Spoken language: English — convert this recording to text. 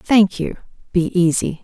Thank you. Be easy.